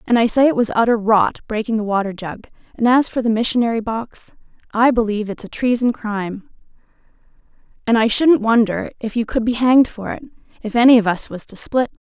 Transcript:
And I say it was utter rot breaking the water jug. And as for the missionary box, I believe it's a treason crime. And I shouldn't wonder if you could be hanged for it, if any of us was to split